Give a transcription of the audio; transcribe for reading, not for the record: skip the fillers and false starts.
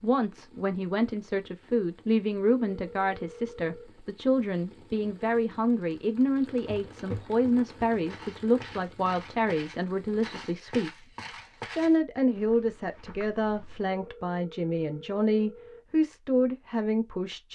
Once, when he went in search of food, leaving Reuben to guard his sister, the children, being very hungry, ignorantly ate some poisonous berries which looked like wild cherries and were deliciously sweet. Janet and Hilda sat together, flanked by Jimmy and Johnny, who stood having pushed